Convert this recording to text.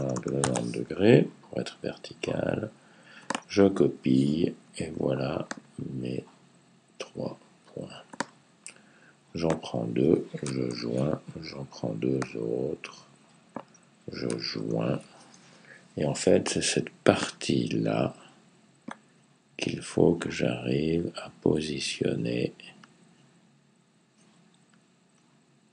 1,90 degrés pour être vertical. Je copie et voilà mes 3 points. J'en prends 2, je joins, j'en prends 2 autres, je joins. Et en fait, c'est cette partie-là qu'il faut que j'arrive à positionner